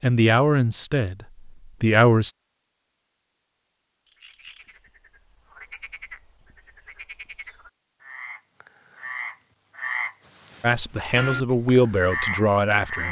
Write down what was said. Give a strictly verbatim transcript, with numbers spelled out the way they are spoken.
and the hour instead, the hours grasp the handles of a wheelbarrow to draw it after him.